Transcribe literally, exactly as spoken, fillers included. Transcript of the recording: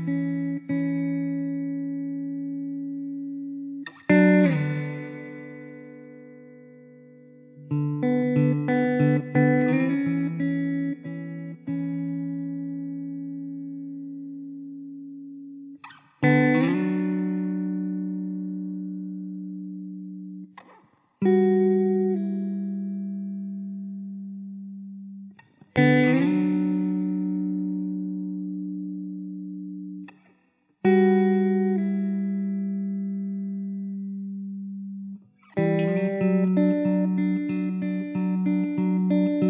(no speech)